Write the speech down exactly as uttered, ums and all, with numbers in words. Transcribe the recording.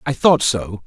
I thought so.